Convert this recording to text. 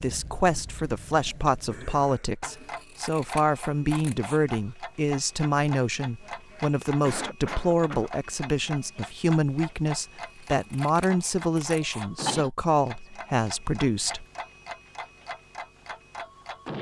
This quest for the fleshpots of politics, so far from being diverting, is, to my notion, one of the most deplorable exhibitions of human weakness that modern civilization, so-called, has produced.